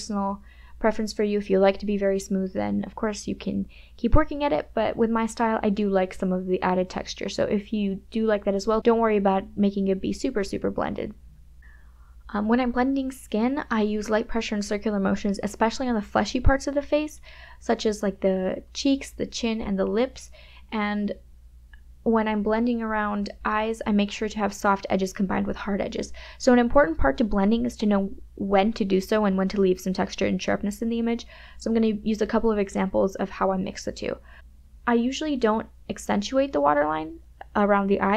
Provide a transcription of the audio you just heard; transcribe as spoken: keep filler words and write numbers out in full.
personal preference for you. If you like to be very smooth, then of course you can keep working at it, but with my style I do like some of the added texture, so if you do like that as well, don't worry about making it be super super blended. Um, when I'm blending skin, I use light pressure and circular motions, especially on the fleshy parts of the face, such as like the cheeks, the chin, and the lips. And when I'm blending around eyes, I make sure to have soft edges combined with hard edges. So an important part to blending is to know when to do so and when to leave some texture and sharpness in the image. So I'm going to use a couple of examples of how I mix the two. I usually don't accentuate the waterline around the eye.